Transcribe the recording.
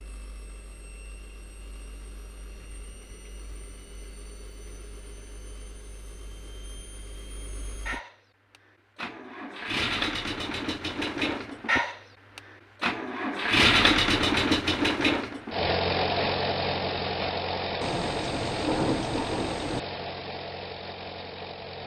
(no speech)